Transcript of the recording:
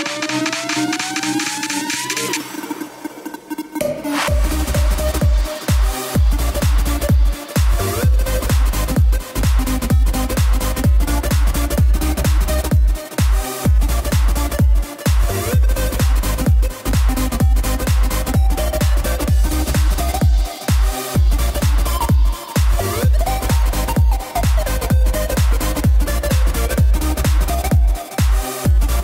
(no speech)